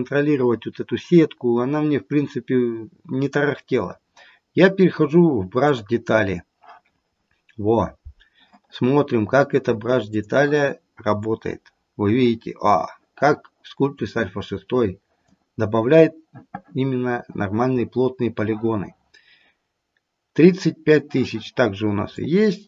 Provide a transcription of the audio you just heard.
контролировать вот эту сетку, она мне в принципе не тарахтела. Я перехожу в браш детали. Во. Смотрим, как эта браш детали работает. Вы видите, как Sculptris Alpha 6 добавляет именно нормальные плотные полигоны. 35 тысяч также у нас и есть.